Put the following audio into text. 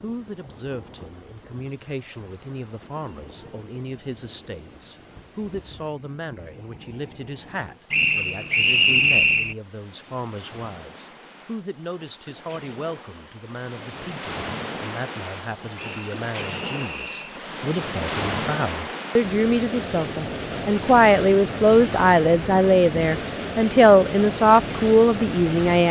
Who that observed him in communication with any of the farmers on any of his estates? Who that saw the manner in which he lifted his hat when he accidentally met any of those farmers' wives? Who that noticed his hearty welcome to the man of the people, and that man happened to be a man of genius, would have felt him proud? They drew me to the sofa, and quietly with closed eyelids I lay there, until, in the soft cool of the evening, I